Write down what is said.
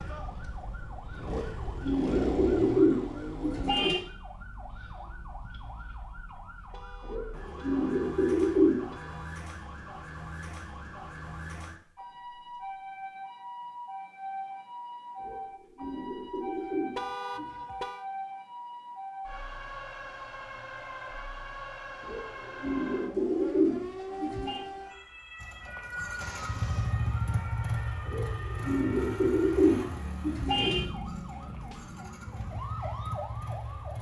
(no speech)